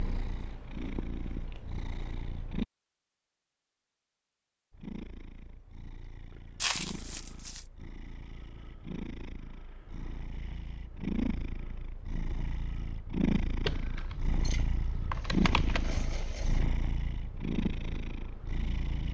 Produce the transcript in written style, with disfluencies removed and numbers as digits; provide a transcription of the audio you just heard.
(no speech)